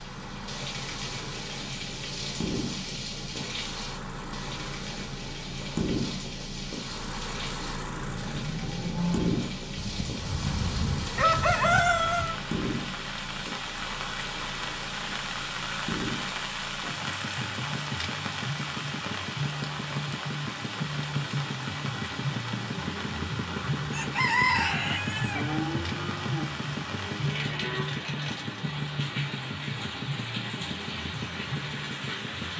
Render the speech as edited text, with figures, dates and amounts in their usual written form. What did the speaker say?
(no speech)